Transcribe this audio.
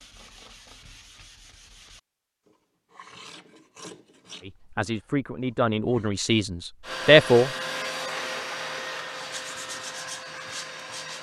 As is frequently done in ordinary seasons. Therefore,